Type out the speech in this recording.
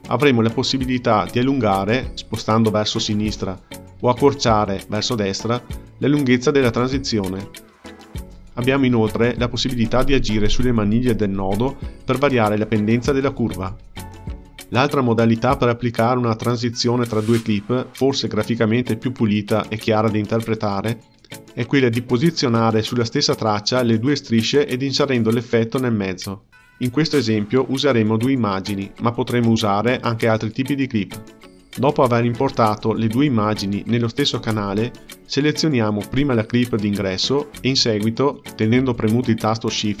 avremo la possibilità di allungare, spostando verso sinistra o accorciare verso destra, la lunghezza della transizione. Abbiamo inoltre la possibilità di agire sulle maniglie del nodo per variare la pendenza della curva. L'altra modalità per applicare una transizione tra due clip, forse graficamente più pulita e chiara da interpretare, è quella di posizionare sulla stessa traccia le due strisce ed inserendo l'effetto nel mezzo. In questo esempio useremo due immagini, ma potremo usare anche altri tipi di clip. Dopo aver importato le due immagini nello stesso canale, selezioniamo prima la clip d'ingresso e in seguito, tenendo premuto il tasto Shift,